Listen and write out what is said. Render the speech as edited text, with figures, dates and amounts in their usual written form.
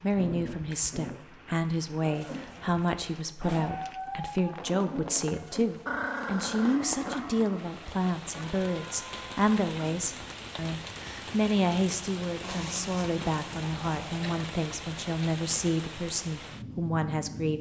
Mary knew from his step and his way how much he was put out, and feared Job would see it too, and she knew such a deal about plants and birds and their ways. Many a hasty word comes sorely back on the heart when one thinks one shall never see the person whom one has grieved.